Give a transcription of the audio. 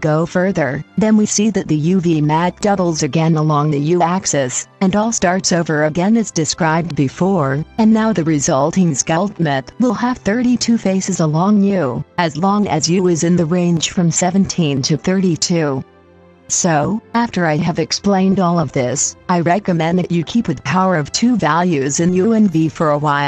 Go further, then we see that the UV mat doubles again along the U-axis, and all starts over again as described before, and now the resulting SculptMap will have 32 faces along U, as long as U is in the range from 17 to 32. So, after I have explained all of this, I recommend that you keep with power of 2 values in U and V for a while.